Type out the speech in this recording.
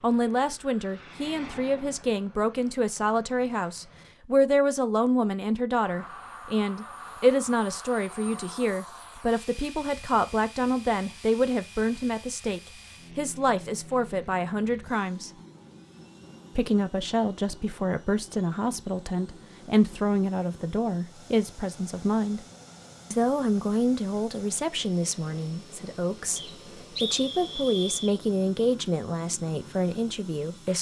Only last winter, he and 3 of his gang broke into a solitary house where there was a lone woman and her daughter, and it is not a story for you to hear, but if the people had caught Black Donald then, they would have burned him at the stake. His life is forfeit by 100 crimes. Picking up a shell just before it bursts in a hospital tent and throwing it out of the door is presence of mind. "So I'm going to hold a reception this morning," said Oakes. "The chief of police making an engagement last night for an interview is